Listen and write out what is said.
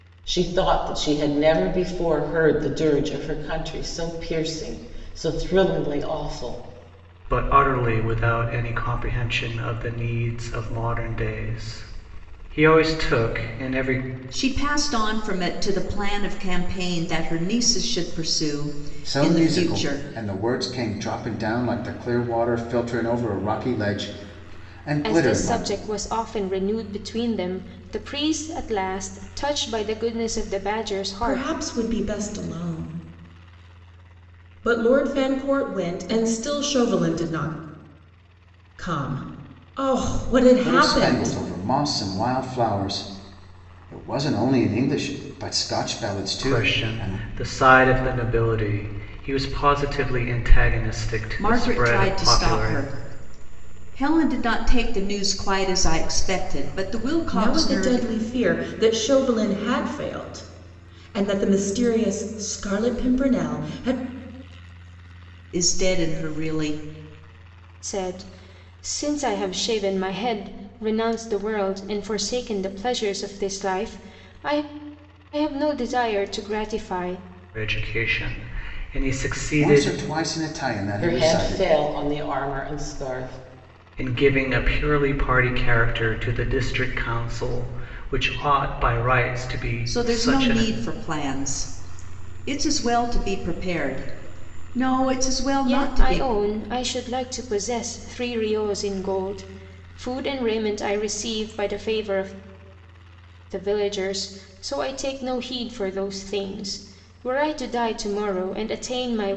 She thought that she had never before heard the dirge of her country so piercing, so thrillingly awful. But utterly without any comprehension of the needs of modern days. He always took in every... She passed on from it to the plan of campaign that her nieces should pursue so in the musical, future. And the words came dropping down like the clear water filtering over a rocky ledge. And as the subject was often renewed between them, the priest at last, touched by the goodness of the badger's heart, perhaps would be best alone. But Lord Fancourt went, and still Chauvelin did not come. Oh, what had happened? Spangles over moss and wild flowers. It wasn't only in English, but Scotch ballads too. Christian, the side of the nobility. He was positively antagonistic to the spread of popularity. Margaret tried to stop her. Helen did not take the news quite as I expected, but the Wilcox nerve... Now with the deadly fear that Chauvelin had failed, and that the mysterious Scarlet Pimpernel had... is dead in her, really. Said, since I have shaven my head, renounced the world, and forsaken the pleasures of this life, I have no desire to gratify... education, and he succeeded... Once or twice in Italian that her head fell on the armor and scarf. In giving a purely party character to the district council, which ought by rights to be... So there's no need for plans. It's as well to be prepared. No, it's as well not to be... Yet I own I should like to possess 3 rios in gold. Food and raiment I receive by the favor of the villagers, so I take no heed for those things. Were I to die tomorrow and attain my